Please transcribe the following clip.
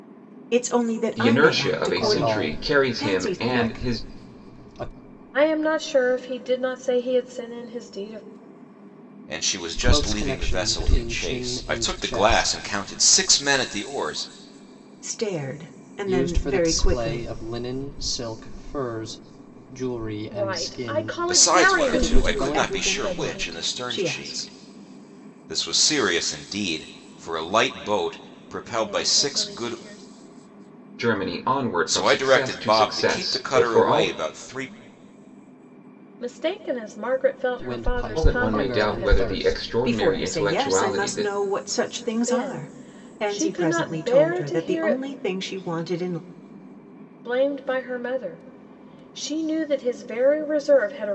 It's only that the inertia of a century carries him and his... I am not sure if he did not say he had sin in his deed of... And she was just leaving the vessel in chase. I took the glass and counted 6 men at the oars. Stared, and then very quickly. Of linen, silk, furs, jewelry, and skin. Besides one or two, I could not be sure which, in the stern sheets. This was serious indeed, for a light boat propelled by 6 good... Germany onward. So I directed Bob to keep the cutter away about 3... Mistaken as Margaret felt her father's one may doubt whether the extraordinary intellectuality yes, I must know what such things are. Pansy presently told her that the only thing she wanted in... Blamed by her mother. She knew that his very reserve had